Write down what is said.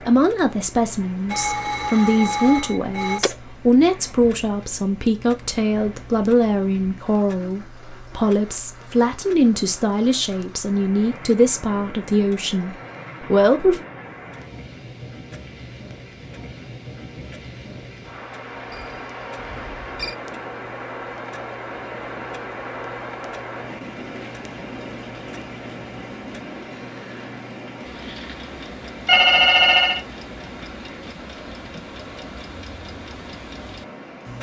Among other specimens from these waterways, Ornette's brought up some peacock-tailed Labellarian coral, polyps flattened into stylish shapes and unique to this part of the ocean.